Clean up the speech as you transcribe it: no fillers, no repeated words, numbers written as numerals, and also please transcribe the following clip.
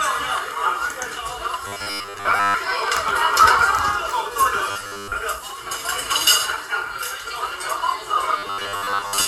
(no speech)